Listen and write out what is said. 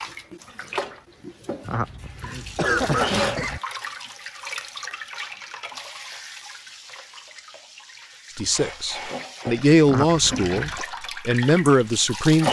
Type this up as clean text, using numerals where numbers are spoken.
The Yale Law School and member of the Supreme